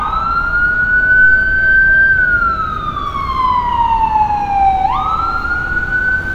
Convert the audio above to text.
(no speech)